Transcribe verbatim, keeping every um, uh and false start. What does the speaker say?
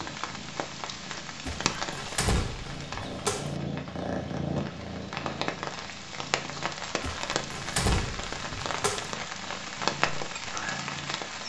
(no speech)